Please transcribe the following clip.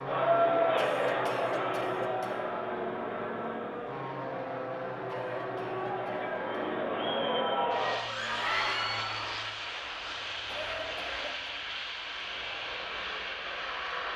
(no speech)